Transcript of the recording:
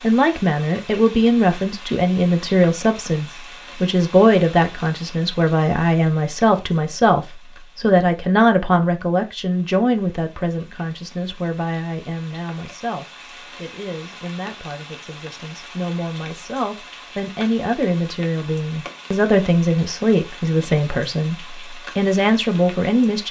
In like manner, it will be in reference to any immaterial substance, which is void of that consciousness whereby I am myself to myself, so that I cannot upon recollection join with that present consciousness whereby I am now myself. It is, in that part of its existence, no more myself than any other immaterial being. As other things in his sleep, is the same person, and is answerable for any mischief